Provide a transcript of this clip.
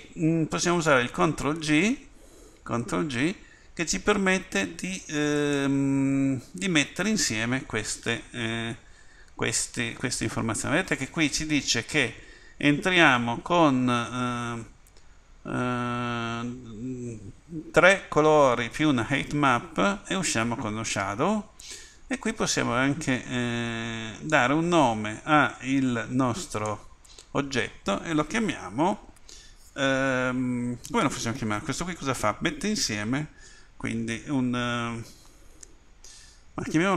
possiamo usare il CTRL G che ci permette di mettere insieme queste informazioni. Vedete che qui ci dice che entriamo con 3 colori più una height map e usciamo con lo shadow, e qui possiamo anche dare un nome al nostro oggetto e lo chiamiamo come lo possiamo chiamare? Questo qui cosa fa? Mette insieme quindi ma chiamiamolo